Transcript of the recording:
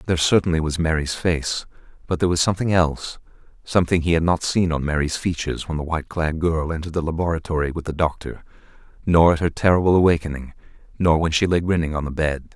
There certainly was Mary's face, but there was something else, something he had not seen on Mary's features when the white-clad girl entered the laboratory with the doctor, nor at her terrible awakening, nor when she lay grinning on the bed.